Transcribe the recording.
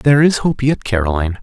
There is hope yet, Caroline.